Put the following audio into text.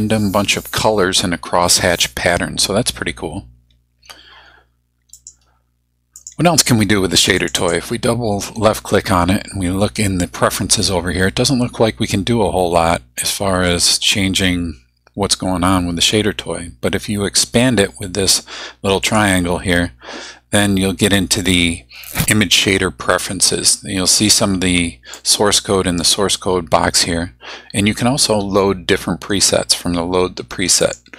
random bunch of colors in a crosshatch pattern, so that's pretty cool. What else can we do with the shader toy? If we double left click on it and we look in the preferences over here, it doesn't look like we can do a whole lot as far as changing what's going on with the shader toy. But if you expand it with this little triangle here, then you'll get into the image shader preferences. You'll see some of the source code in the source code box here, and you can also load different presets from the load the preset.